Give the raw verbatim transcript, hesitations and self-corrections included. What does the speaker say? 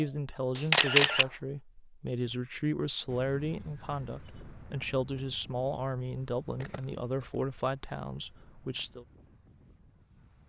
Steve's intelligence evaded treachery, made his retreat with celerity and conduct, and sheltered his small army in Dublin and the other fortified towns which still